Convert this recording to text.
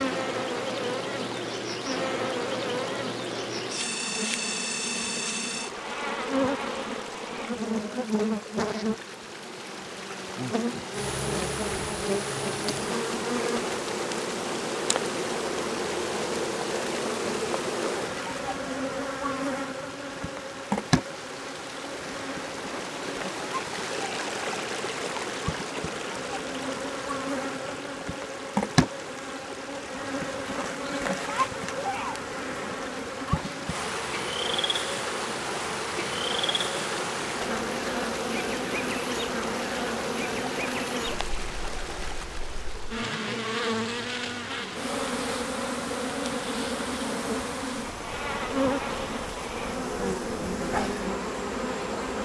(no speech)